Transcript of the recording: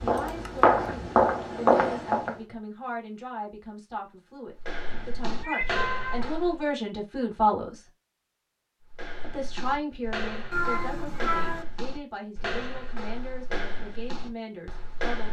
Lines flow the noise after becoming hard and dry becomes soft with fluid, the tongue parched, and total aversion to food follows. At this trying period, Sir Douglas Brigade, aided by his divisional commanders and brigade commanders,